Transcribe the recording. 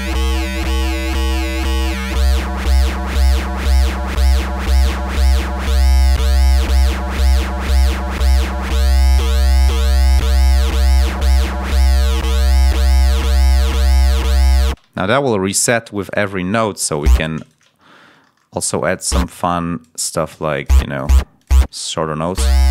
Now that will reset with every note, so we can also add some fun stuff like, you know, shorter notes.